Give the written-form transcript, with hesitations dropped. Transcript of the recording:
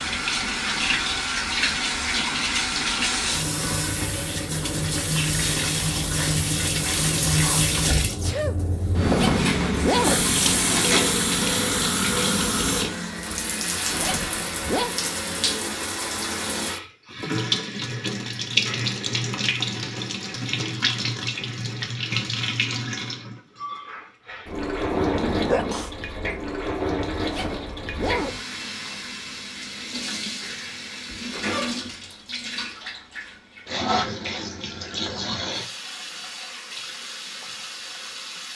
(no speech)